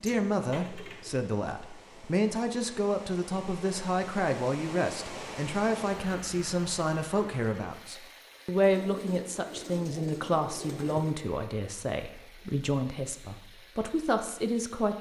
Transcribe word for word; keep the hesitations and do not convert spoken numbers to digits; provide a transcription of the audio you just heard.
"Dear mother," said the lad, "mayn't I just go up to the top of this high crag while you rest, and try if I can't see some sign of folk hereabouts?" "The way of looking at such things in the class you belong to, I dare say," rejoined Hesper. "But with us it is quite